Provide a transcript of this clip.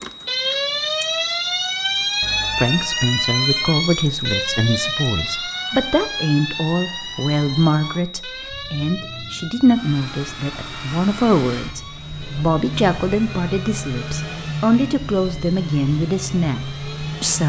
Frank Spencer recovered his wits and his voice. "But that ain't all," wailed Margaret, and she did not notice that at one of her words, Bobby chuckled and parted his lips, only to close them again with a snap.